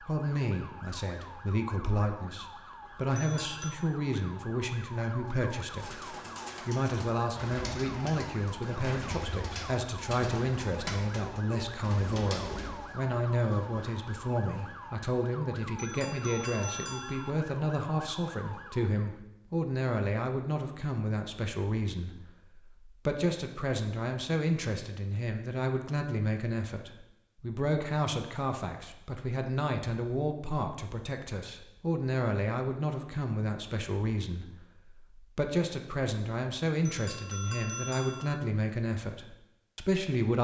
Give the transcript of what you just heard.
"Pardon me," I said, with equal politeness, "but I have a special reason for wishing to know who purchased it. You might as well ask a man to eat molecules with a pair of chopsticks, as to try to interest me about the less carnivoral." When I know of what is before me, I told him that if he could get me the address it would be worth another half-sovereign to him. Ordinarily I would not have come without special reason, but just at present I am so interested in him that I would gladly make an effort. We broke house at Carfax, but we had night and a walled park to protect us. Ordinarily I would not have come without special reason, but just at present I am so interested in him that I would gladly make an effort. Especially would